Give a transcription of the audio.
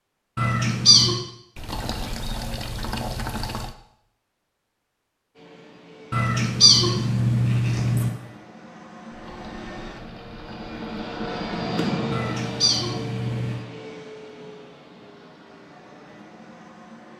(no speech)